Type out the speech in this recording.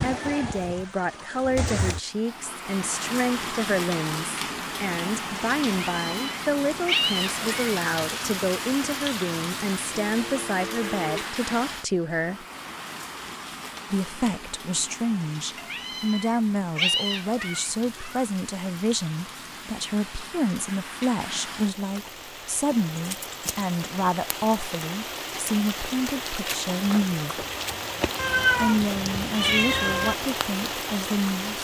Every day brought color to her cheeks and strength to her limbs, and by and by, the little prince was allowed to go into her room and stand beside her bed to talk to her. The effect was strange. Madame Mel was already so present to her vision that her appearance in the flesh was like, suddenly, and rather awfully, seeing a painted picture move. And knowing as little what to think as the news